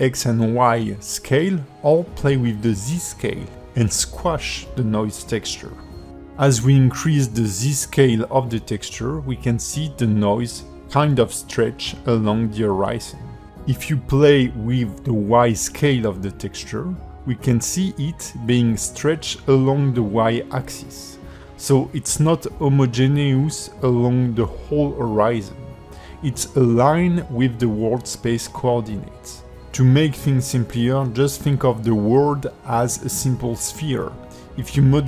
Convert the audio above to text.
X and Y scale or play with the Z scale and squash the noise texture. As we increase the Z scale of the texture, we can see the noise kind of stretch along the horizon. If you play with the Y scale of the texture, we can see it being stretched along the Y axis. So it's not homogeneous along the whole horizon. It's aligned with the world space coordinates. To make things simpler, just think of the world as a simple sphere. If you